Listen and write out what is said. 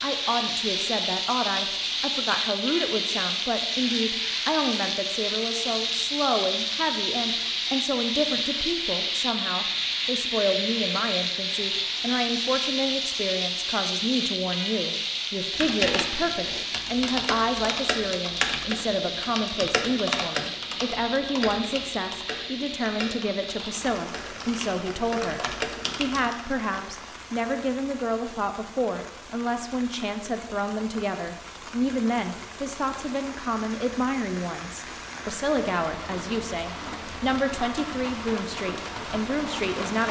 I oughtn't to have said that, ought I? I forgot how rude it would sound, but indeed, I only meant that Saber was so slow and heavy and so indifferent to people, somehow. They spoiled me in my infancy, and my unfortunate experience causes me to warn you. Your figure is perfect, and you have eyes like a Syrian, instead of a commonplace Englishwoman. If ever he won success, he determined to give it to Priscilla, and so he told her. He had, perhaps, never given the girl a thought before, unless when chance had thrown them together, and even then, his thoughts had been common, admiring ones. Priscilla Goward, as you say. Number 23 Broome Street, and Broome Street is not